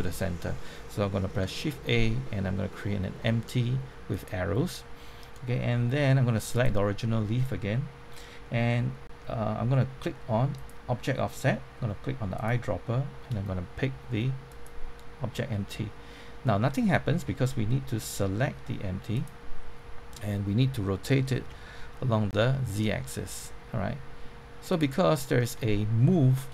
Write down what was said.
to the center. So I'm going to press Shift A and I'm going to create an empty with arrows. Okay, and then I'm going to select the original leaf again, and I'm going to click on Object Offset. I'm going to click on the eyedropper and I'm going to pick the object empty. Now nothing happens because we need to select the empty and we need to rotate it along the Z-axis. Alright, so because there is a move